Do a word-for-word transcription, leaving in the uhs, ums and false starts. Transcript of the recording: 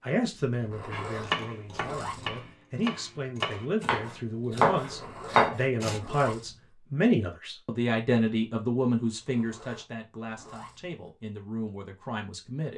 I asked the man what the Revere of Orleans Islands were, and he explained that they lived there through the winter months, they and other pilots, many others. The identity of the woman whose fingers touched that glass-topped table in the room where the crime was committed.